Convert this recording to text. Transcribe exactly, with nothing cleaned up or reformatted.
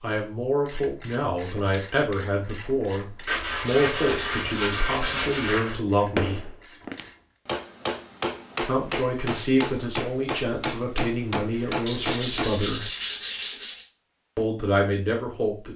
I have more of hope now than I have ever had before, more hope that you may possibly learn to love me." Mountjoy conceived that his only chance of obtaining money arose from his brother. "I am told that I may never hope